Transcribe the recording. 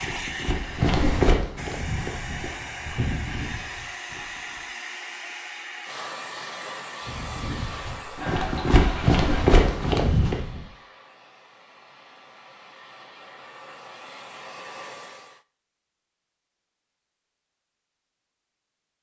(no speech)